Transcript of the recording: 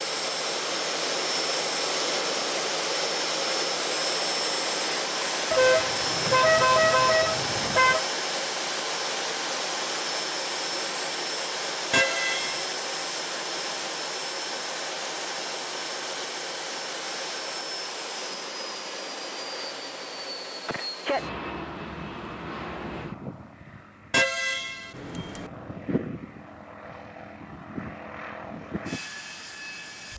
Jet.